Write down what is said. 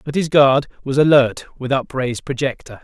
but his guard was alert with upraised projector.